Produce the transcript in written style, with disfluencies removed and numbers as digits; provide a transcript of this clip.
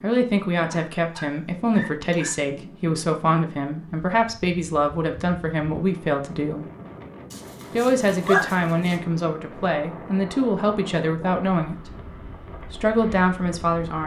I really think we ought to have kept him, if only for Teddy's sake. He was so fond of him, and perhaps Baby's love would have done for him what we failed to do. He always has a good time when Nan comes over to play, and the two will help each other without knowing it. Struggled down from his father's arm.